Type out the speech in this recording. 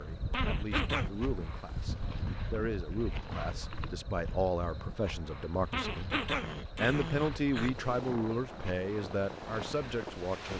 at least the ruling class. There is a ruling class, despite all our professions of democracy. And the penalty we tribal rulers pay is that our subjects watch